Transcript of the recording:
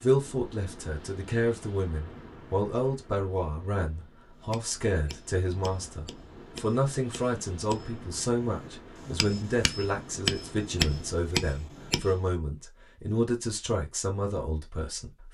Villefort left her to the care of the women, while old Barrois ran, half scared, to his master. For nothing frightens old people so much as when death relaxes its vigilance over them for a moment, in order to strike some other old person.